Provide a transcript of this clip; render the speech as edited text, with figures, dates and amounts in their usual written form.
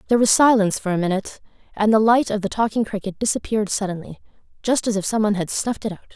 There was silence for a minute, and the light of the talking cricket disappeared suddenly, just as if someone had snuffed it out.